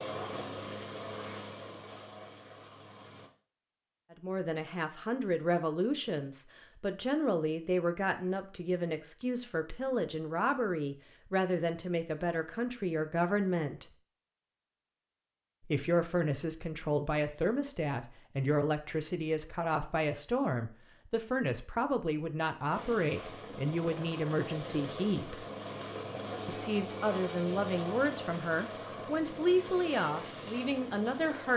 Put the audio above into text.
Had more than 100 revolutions, but generally they were gotten up to give an excuse for pillage and robbery rather than to make a better country or government. If your furnace is controlled by a thermostat and your electricity is cut off by a storm, the furnace probably would not operate and you would need emergency heat. Received other than loving words from her, went gleefully off, leaving another heart